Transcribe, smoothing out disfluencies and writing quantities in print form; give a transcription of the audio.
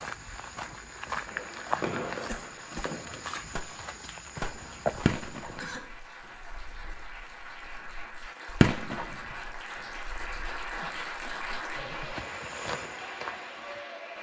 (no speech)